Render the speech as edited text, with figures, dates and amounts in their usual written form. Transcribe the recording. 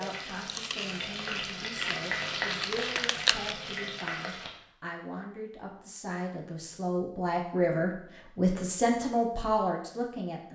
How to stay and aiming to do so is really tough to define. I wandered up the side of the slow black river with the sentinel pollards looking at